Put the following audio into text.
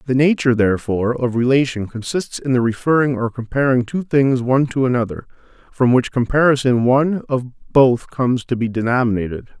The nature, therefore, of relation consists in the referring or comparing two things one to another, from which comparison one of both comes to be denominated.